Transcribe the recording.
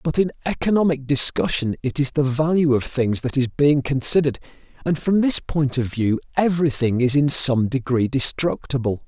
But in economic discussion, it is the value of things that is being considered, and from this point of view, everything is in some degree destructible.